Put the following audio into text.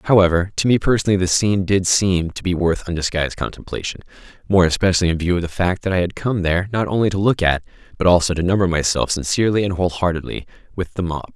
However, to me personally, the scene did seem to be worth undisguised contemplation, more especially in view of the fact that I had come there not only to look at, but also to number myself sincerely and wholeheartedly with the mob.